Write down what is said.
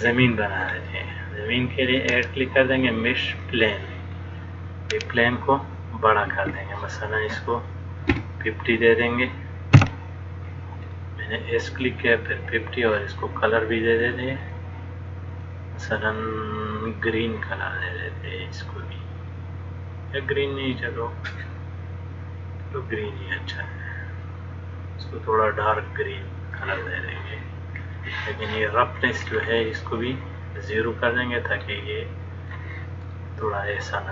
ज़मीन बना रहे थे। ज़मीन के लिए ऐड क्लिक कर देंगे मेश प्लेन, ये प्लेन को बड़ा कर देंगे, मसलन इसको 50 दे देंगे। मैंने एस क्लिक किया फिर 50 और इसको कलर भी दे देते हैं, मसलन ग्रीन कलर दे देते हैं इसको भी, या ग्रीन नहीं चलो तो ग्रीन ही अच्छा है, इसको थोड़ा डार्क ग्रीन कलर दे देंगे। लेकिन ये रफनेस जो है इसको भी 0 कर देंगे ताकि ये थोड़ा ऐसा